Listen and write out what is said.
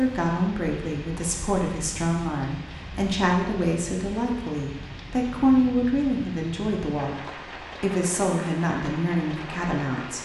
got on bravely with the support of his strong arm, and chatted away so delightfully that Corny would really have enjoyed the walk if his soul had not been yearning for catamounts.